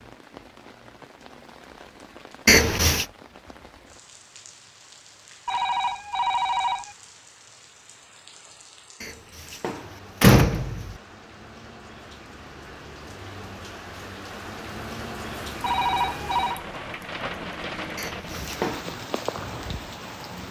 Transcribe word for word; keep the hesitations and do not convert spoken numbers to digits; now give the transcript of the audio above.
(no speech)